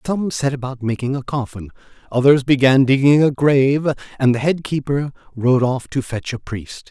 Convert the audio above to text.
Some set about making a coffin, others began digging a grave, and the head keeper rode off to fetch a priest.